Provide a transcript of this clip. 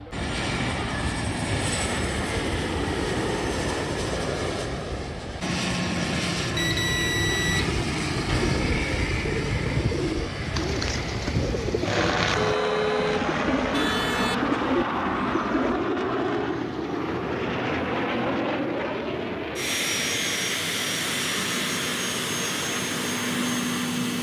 (no speech)